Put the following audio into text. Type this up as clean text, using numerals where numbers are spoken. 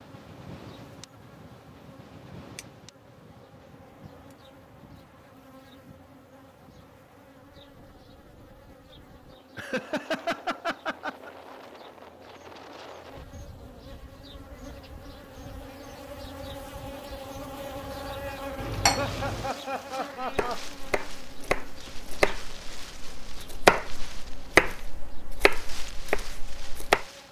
(no speech)